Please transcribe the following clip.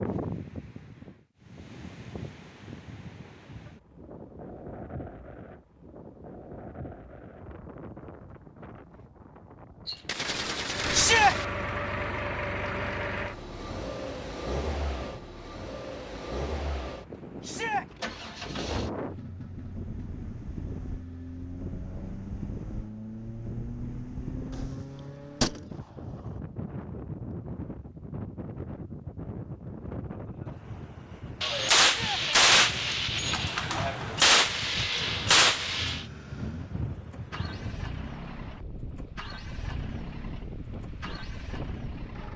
(no speech)